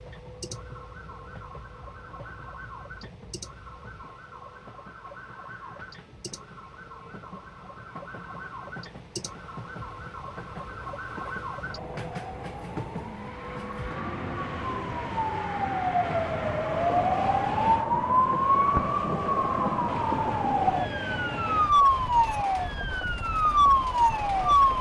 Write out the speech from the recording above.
(no speech)